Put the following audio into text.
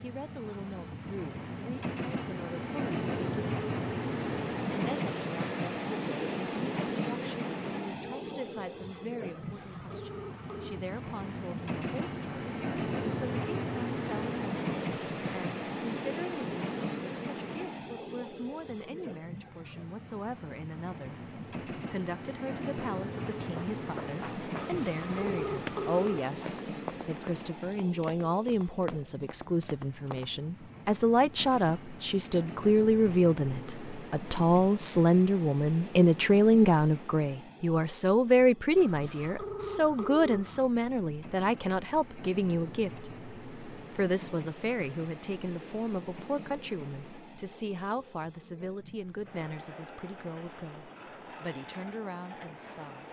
He read the little note through 3 times in order fully to take in its contents, and then went about the rest of the day in deep abstractions while he was trying to decide some very important question. She thereupon told him the whole story, and so the king's son fell in love with her, and, considering the reason that such a gift was worth more than any marriage portion whatsoever in another, conducted her to the palace of the king his father, and there married her. "Oh yes," said Christopher, enjoying all the importance of exclusive information. As the light shot up, she stood clearly revealed in it, a tall, slender woman in a trailing gown of gray. "You are so very pretty, my dear, so good and so mannerly, that I cannot help giving you a gift." For this was a fairy who had taken the form of a poor countrywoman, to see how far the civility and good manners of this pretty girl would go. But he turned around and saw.